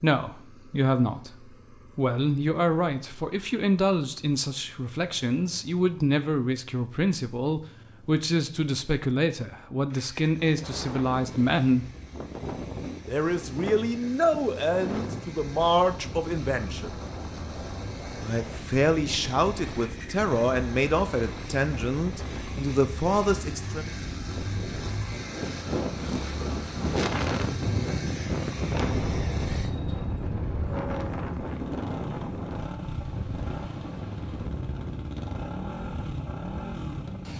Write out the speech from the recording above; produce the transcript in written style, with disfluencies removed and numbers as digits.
No, you have not. Well, you are right, for if you indulged in such reflections, you would never risk your principle, which is to the speculator what the skin is to civilized man. There is really no end to the march of invention. I fairly shouted with terror and made off at a tangent into the farthest extremity.